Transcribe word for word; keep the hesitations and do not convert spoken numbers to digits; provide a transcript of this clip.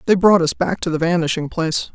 They brought us back to the vanishing place.